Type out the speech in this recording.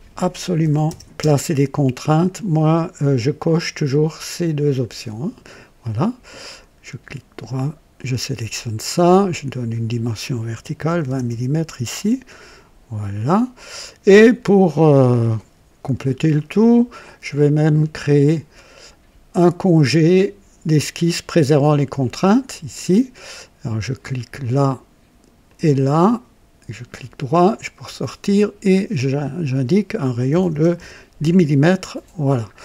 absolument placer des contraintes, moi je coche toujours ces deux options. Voilà, je clique droit, je sélectionne ça, je donne une dimension verticale, 20 mm ici. Voilà, et pour compléter le tout, je vais même créer un congé d'esquisse préservant les contraintes, ici. Alors je clique là et là, je clique droit pour sortir et j'indique un rayon de 10 mm, voilà.